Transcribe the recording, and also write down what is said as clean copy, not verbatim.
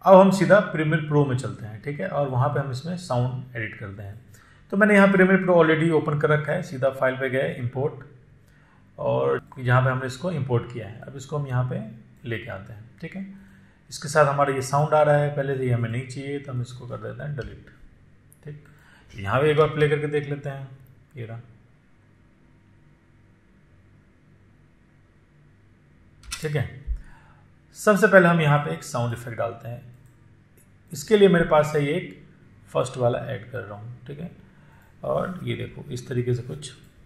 अब हम सीधा प्रीमियर प्रो में चलते हैं, ठीक है, और वहाँ पे हम इसमें साउंड एडिट करते हैं। तो मैंने यहाँ प्रीमियर प्रो ऑलरेडी ओपन कर रखा है, सीधा फाइल पे गए इंपोर्ट, और यहाँ पे हमने इसको इंपोर्ट किया है। अब इसको हम यहाँ पे लेके आते हैं, ठीक है। इसके साथ हमारा ये साउंड आ रहा है, पहले से ये हमें नहीं चाहिए तो हम इसको कर देते हैं डिलीट, ठीक। यहाँ पे एक बार प्ले करके देख लेते हैं, ये रहा, ठीक है। सबसे पहले हम यहाँ पे एक साउंड इफेक्ट डालते हैं। इसके लिए मेरे पास है ये एक फर्स्ट वाला ऐड कर रहा हूँ, ठीक है, और ये देखो इस तरीके से कुछ